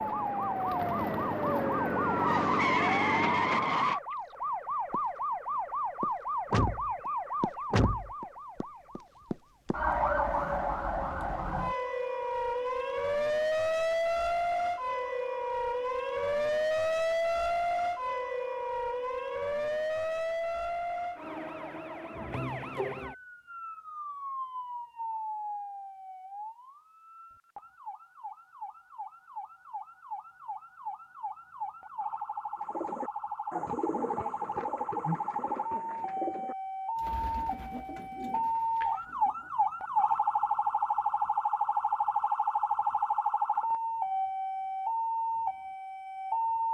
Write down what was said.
(no speech)